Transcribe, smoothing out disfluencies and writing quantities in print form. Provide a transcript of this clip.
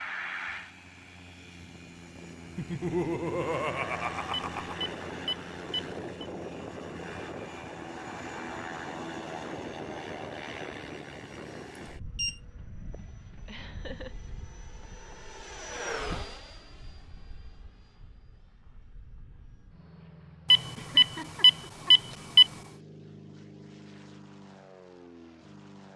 (no speech)